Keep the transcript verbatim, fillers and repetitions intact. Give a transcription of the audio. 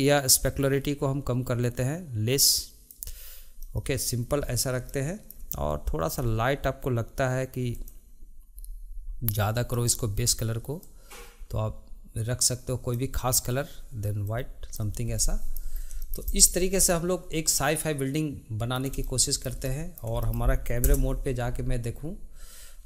या स्पेकुलरिटी को हम कम कर लेते हैं, लेस। ओके, सिंपल ऐसा रखते हैं। और थोड़ा सा लाइट आपको लगता है कि ज़्यादा करो इसको बेस कलर को, तो आप रख सकते हो कोई भी खास कलर, देन वाइट समथिंग ऐसा। तो इस तरीके से हम लोग एक साई फाई बिल्डिंग बनाने की कोशिश करते हैं। और हमारा कैमरे मोड पे जाके मैं देखूं